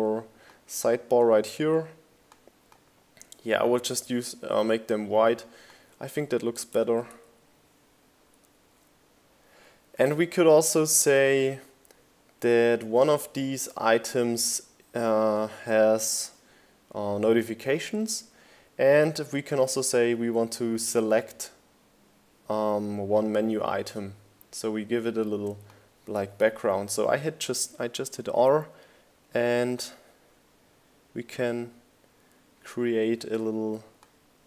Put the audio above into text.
sidebar right here. Yeah, I will just make them white. I think that looks better. And we could also say that one of these items has notifications, and we can also say we want to select one menu item. So we give it a little like background. So I just hit R, and we can create a little